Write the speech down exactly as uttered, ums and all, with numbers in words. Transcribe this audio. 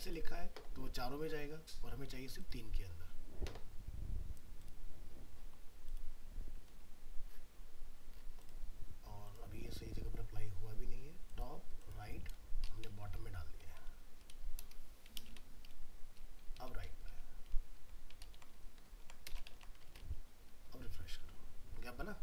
से लिखा है तो वो चारों में जाएगा और हमें चाहिए सिर्फ तीन के अंदर। और अभी ये सही जगह पर अप्लाई हुआ भी नहीं है। टॉप राइट हमने बॉटम में डाल दिया है, अब राइट पर है, अब रिफ्रेश करो, गैप बना।